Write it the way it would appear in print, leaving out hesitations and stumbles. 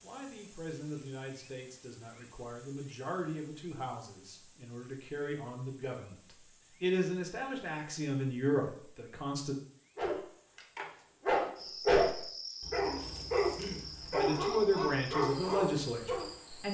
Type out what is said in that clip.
Why the President of the United States does not require the majority of the two houses in order to carry on the government. It is an established axiom in Europe that by the two other branches of the legislature.